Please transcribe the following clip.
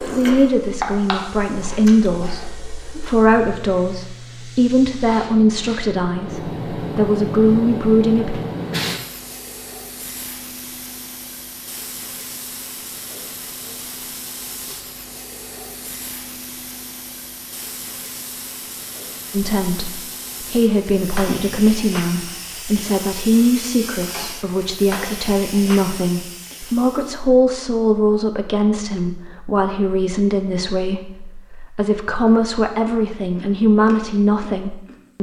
We needed this gleam of brightness indoors, for out of doors, even to their uninstructed eyes, there was a gloomy brooding appearance. Intent. He had been appointed a committee man, and said that he knew secrets of which the exoteric knew nothing. Margaret's whole soul rose up against him while he reasoned in this way, as if commerce were everything and humanity nothing.